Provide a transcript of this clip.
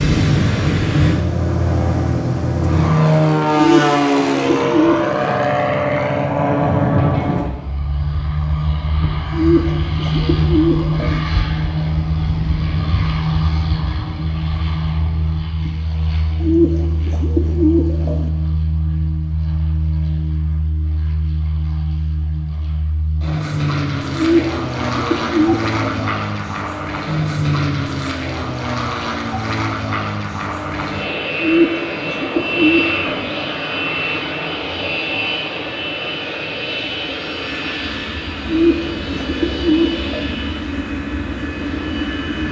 (no speech)